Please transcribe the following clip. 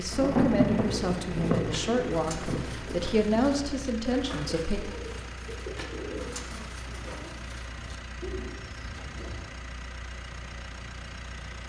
So commended herself to him in the short walk that he announced his intentions of paying.